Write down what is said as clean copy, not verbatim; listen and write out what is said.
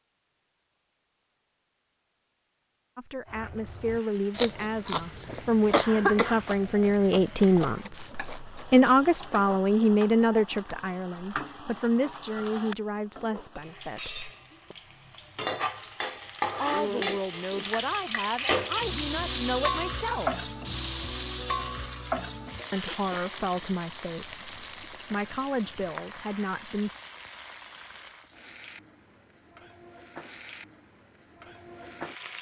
Dr. Atmosphere relieved his asthma, from which he had been suffering for nearly 18 months. In August following, he made another trip to Ireland, but from this journey he derived less benefit. All the world knows what I have, and I do not know it myself. And horror fell to my fate. My college bills had not been